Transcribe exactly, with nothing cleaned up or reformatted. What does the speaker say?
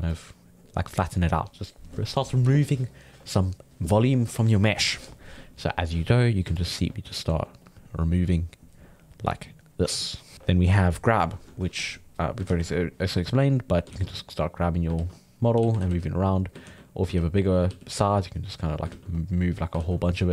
kind of like flatten it out. Just start removing some volume from your mesh. So as you go, you can just see we just start removing like this. Then we have grab, which uh, we've already also explained, but you can just start grabbing your model and moving around. Or if you have a bigger size, you can just kind of like move like a whole bunch of it.